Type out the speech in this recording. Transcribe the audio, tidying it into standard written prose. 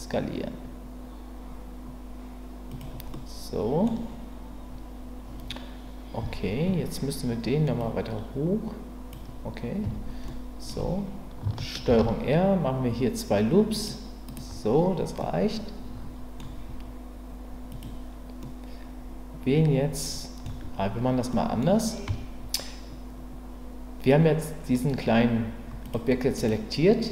skalieren. So. Okay, jetzt müssen wir den nochmal weiter hoch. Okay. So. Steuerung R, machen wir hier 2 Loops. So, das reicht. Wählen jetzt, wir machen das mal anders. Wir haben jetzt diesen kleinen Objekt jetzt selektiert.